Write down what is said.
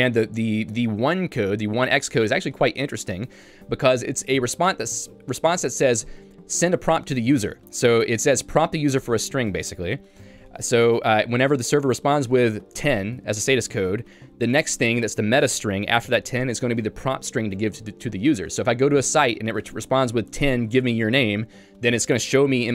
And the one code, the 1x code, is actually quite interesting because it's a response that says send a prompt to the user. So it says prompt the user for a string, basically. So whenever the server responds with 10 as a status code, the next thing that's the meta string after that 10 is going to be the prompt string to give to the user. So if I go to a site and it responds with 10, give me your name, then it's going to show me in